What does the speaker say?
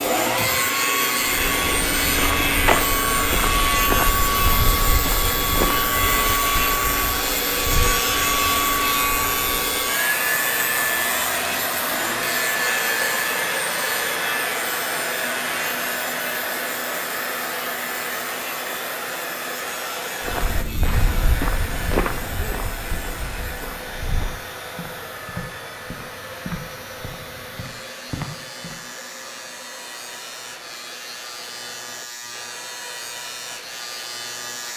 (no speech)